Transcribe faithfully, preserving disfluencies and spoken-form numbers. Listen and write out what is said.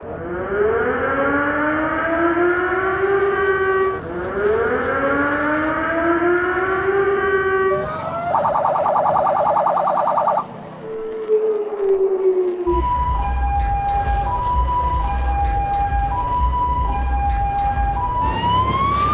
(no speech)